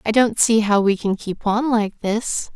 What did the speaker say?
I don't see how we can keep on like this.